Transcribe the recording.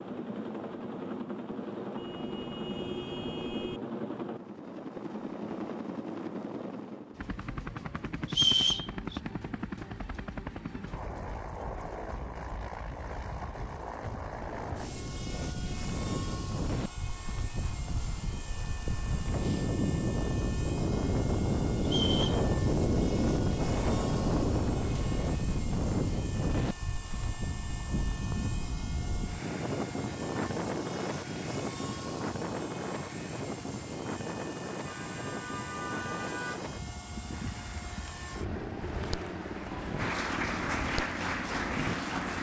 (no speech)